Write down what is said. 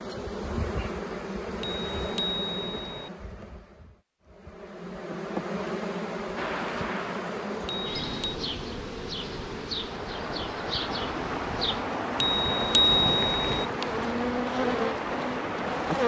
(no speech)